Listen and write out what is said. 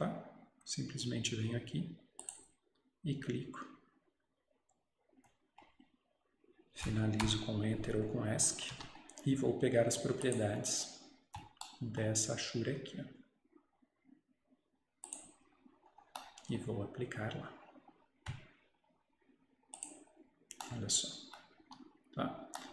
Tá? Simplesmente venho aqui e clico. Finalizo com Enter ou com ESC e vou pegar as propriedades dessa Ashure aqui. Ó. E vou aplicar lá. Olha só. Tá?